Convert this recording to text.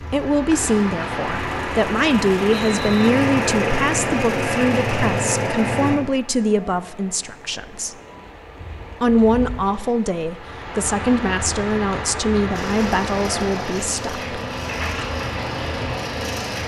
It will be seen, therefore, that my duty has been merely to pass the book through the press conformably to the above instructions. On one awful day, the second master announced to me that my battles would be stopped.